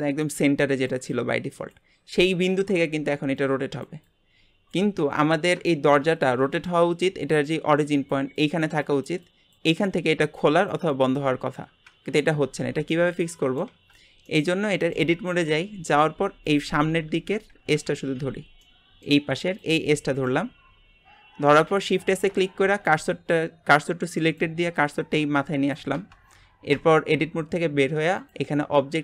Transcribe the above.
একদম সেন্টারে যেটা ছিল বাই ডিফল্ট, সেই বিন্দু থেকে কিন্তু এখন এটা রোটেট হবে। কিন্তু আমাদের এই দরজাটা রোটেট হওয়া উচিত, এটার যে অরিজিন পয়েন্ট এইখানে থাকা উচিত, এইখান থেকে এটা খোলার অথবা বন্ধ হওয়ার কথা, কিন্তু এটা হচ্ছে না। এটা কীভাবে ফিক্স করব? এই জন্য এটার এডিট মোডে যাই, যাওয়ার পর এই সামনের দিকের এসটা শুধু ধরি, এই পাশের এই এসটা ধরলাম, ধরার পর শিফট এসে ক্লিক করে কার্সর টু সিলেক্টেড দিয়ে কার্সরটা এই মাথায় নিয়ে আসলাম। এরপর এডিট মোড থেকে বের হয়ে এখানে অবজেক্ট